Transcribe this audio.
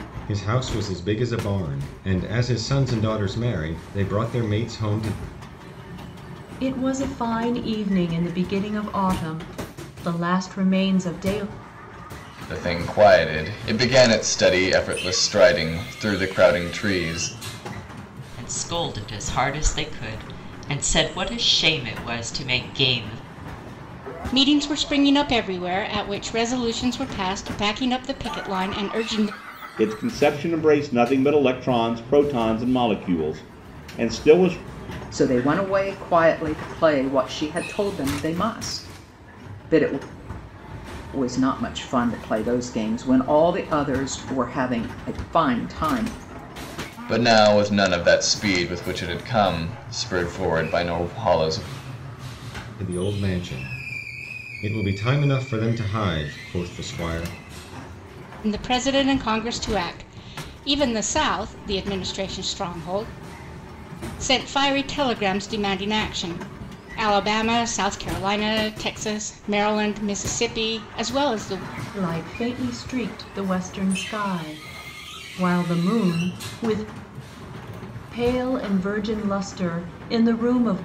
His house was as big as a barn, and as his sons and daughters married, they brought their mates home to... It was a fine evening in the beginning of autumn. The last remains of daylight. The thing quieted. It began its steady, effortless striding through the crowding trees. And scolded as hard as they could, and said what a shame it was to make game. Meetings were springing up everywhere, at which resolutions were passed backing up the picket line and urging... Its conception embraced nothing but electrons, protons, and molecules, and still was... So they went away quietly to play what she had told them they must. But it was not much fun to play those games when all the others were having a fine time. But now, with none of that speed with which it had come, spurred forward by Norhala's... to the old mansion. It will be time enough for them to hide, quoth the squire. And the President and Congress to act. Even the South, the administration's stronghold, sent fiery telegrams demanding action. Alabama, South Carolina, Texas, Maryland, Mississippi, as well as the light faintly streaked the western sky, while the moon, with pale and virgin luster, in the room of